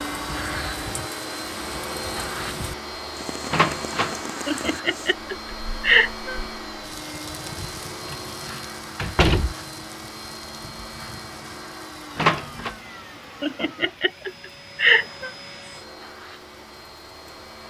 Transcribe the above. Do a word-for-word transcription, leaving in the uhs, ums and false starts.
(no speech)